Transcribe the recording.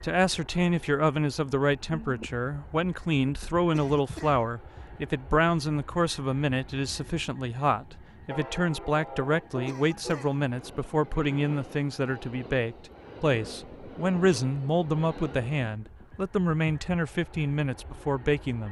To ascertain if your oven is of the right temperature, when cleaned, throw in a little flour. If it browns in the course of a minute, it is sufficiently hot. If it turns black directly, wait several minutes before putting in the things that are to be baked. Place. When risen, mold them up with the hand. Let them remain 10 or 15 minutes before baking them.